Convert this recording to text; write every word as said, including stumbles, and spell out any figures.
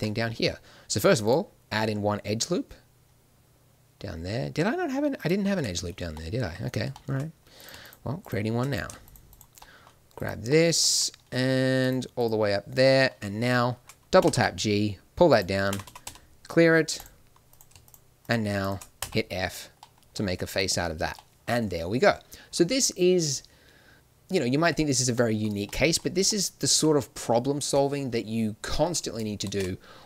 thing down here. So first of all, add in one edge loop down there. Did I not have an, I didn't have an edge loop down there, did I? Okay, all right. Well, creating one now. Grab this and all the way up there, and now double tap G, pull that down, clear it, and now hit F to make a face out of that. And there we go. So this is, you know, you might think this is a very unique case, but this is the sort of problem solving that you constantly need to do